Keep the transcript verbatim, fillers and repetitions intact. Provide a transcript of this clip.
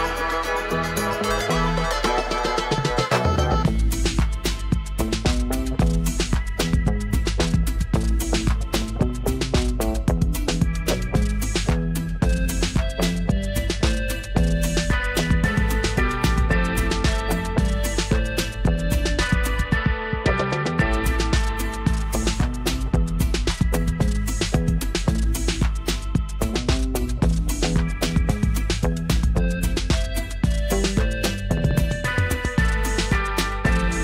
(no speech)